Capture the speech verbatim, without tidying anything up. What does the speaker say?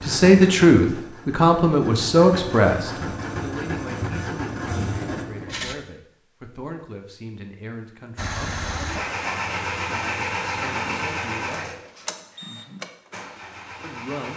To say the truth, the compliment was so expressed that the lady might easily have the greater share of it, for Thorncliff seemed an errant country bumpkin, and so grew up. Rump